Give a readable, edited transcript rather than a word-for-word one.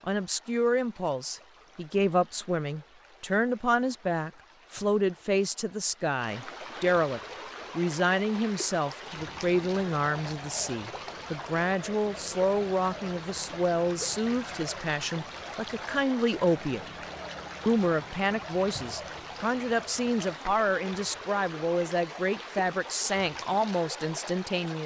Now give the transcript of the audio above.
On obscure impulse, he gave up swimming, turned upon his back, floated face to the sky, derelict, resigning himself to the cradling arms of the sea. The gradual, slow rocking of the swells soothed his passion like a kindly opiate. Rumor of panicked voices conjured up scenes of horror indescribable as that great fabric sank almost instantaneously.